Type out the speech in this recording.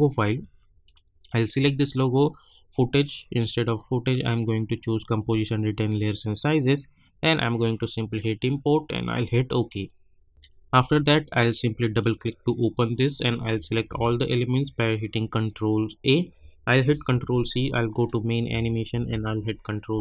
file. I'll select this logo footage. Instead of footage, I'm going to choose composition, retain layers and sizes, and I'm going to simply hit import and I'll hit OK. After that, I'll simply double click to open this and I'll select all the elements by hitting Ctrl A. I'll hit Ctrl C. I'll go to main animation and I'll hit Ctrl